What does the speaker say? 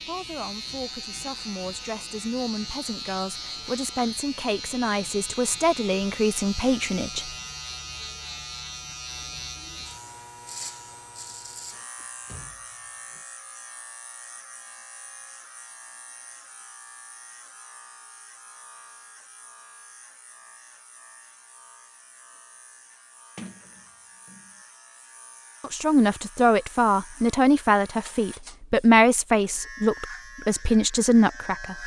Farther on, 4 pretty sophomores dressed as Norman peasant girls were dispensing cakes and ices to a steadily increasing patronage. Not strong enough to throw it far, and it only fell at her feet, but Mary's face looked as pinched as a nutcracker.